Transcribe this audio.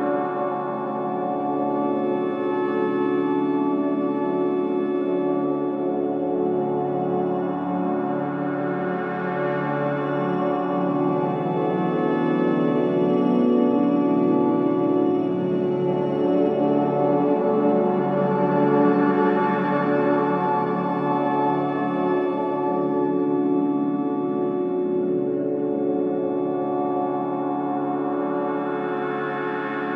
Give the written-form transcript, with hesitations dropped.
(no speech)